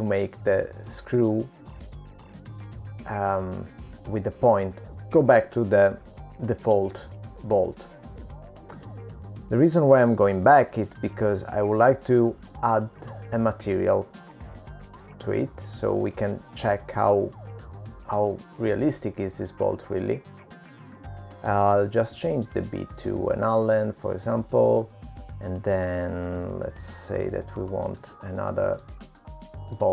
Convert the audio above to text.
make the screw with the point go back to the default bolt. The reason why I'm going back is because I would like to add a material to it, so we can check how realistic is this bolt really. I'll just change the bit to an Allen, for example, and then let's say that we want another